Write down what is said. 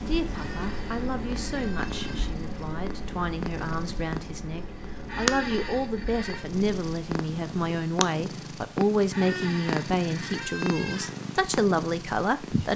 "Dear papa, I love you so much," she replied, twining her arms round his neck. "I love you all the better for never letting me have my own way, but always making me obey and keep to rules. Such a lovely colour, that